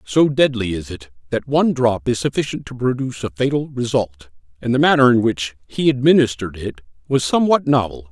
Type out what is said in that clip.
So deadly is it that one drop is sufficient to produce a fatal result, and the manner in which he administered it was somewhat novel.